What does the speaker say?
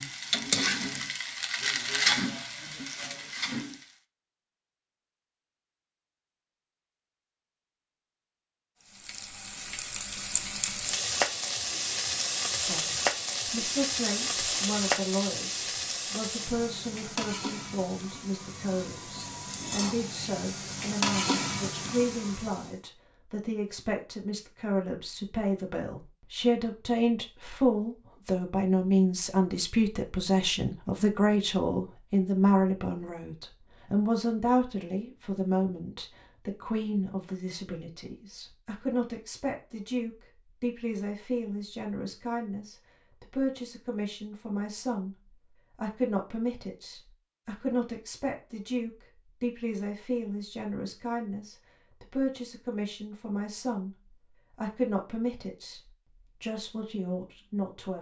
Mr. Flint, one of the lawyers, was the first to refer to the forms to Mr. Curtis, and did so in a manner which clearly implied that he expected Mr. Curtis to pay the bill. She had obtained full, though by no means undisputed, possession of the great hall in the Marylebone Road, and was undoubtedly, for the moment, the queen of the Disabilities. "I could not expect the Duke, deeply as I feel his generous kindness, to purchase a commission for my son. I could not permit it. I could not expect the Duke, deeply as I feel his generous kindness, to purchase a commission for my son. I could not permit it." Just what he ought not to have